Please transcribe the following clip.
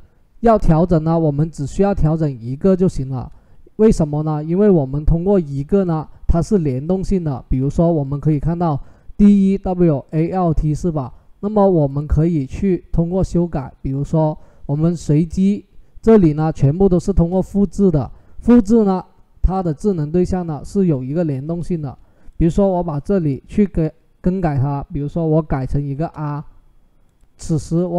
要调整呢，我们只需要调整一个就行了。为什么呢？因为我们通过一个呢，它是联动性的。比如说，我们可以看到 DEWALT 是吧？那么我们可以去通过修改，比如说我们随机这里呢，全部都是通过复制的。复制呢，它的智能对象呢是有一个联动性的。比如说我把这里去更改它，比如说我改成一个 R， 此时我